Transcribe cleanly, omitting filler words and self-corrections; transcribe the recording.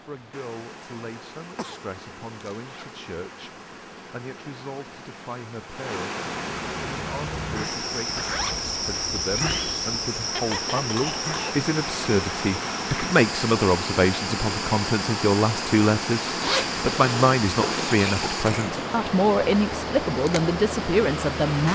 for a girl to lay so much stress upon going to church, and yet resolved to defy her parents in order to great respect for them and for the whole family is an absurdity. I could make some other observations upon the contents of your last 2 letters, but my mind is not free enough at present. Not more inexplicable than the disappearance of the man.